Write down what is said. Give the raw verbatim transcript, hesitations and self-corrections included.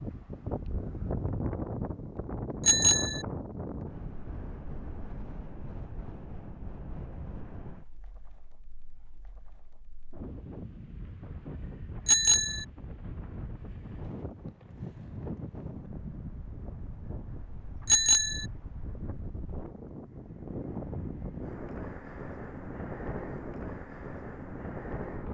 (no speech)